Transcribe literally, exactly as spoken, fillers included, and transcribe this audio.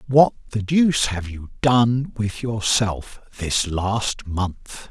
What the deuce have you done with yourself this last month?